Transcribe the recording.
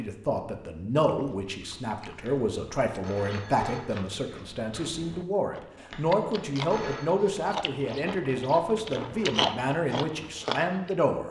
Edith thought that the no which he snapped at her was a trifle more emphatic than the circumstances seemed to warrant. Nor could she help but notice after he had entered his office the vehement manner in which he slammed the door.